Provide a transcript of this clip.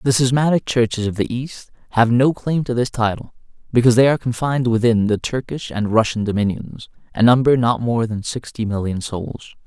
The schismatic churches of the East have no claim to this title, because they are confined within the Turkish and Russian dominions, and number not more than 60 million souls.